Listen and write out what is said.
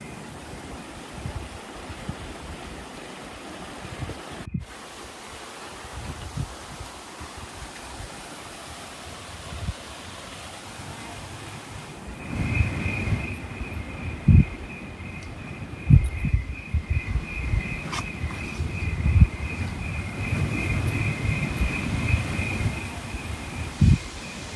(no speech)